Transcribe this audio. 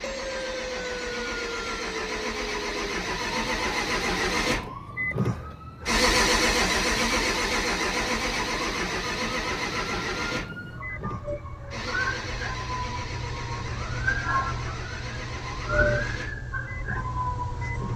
(no speech)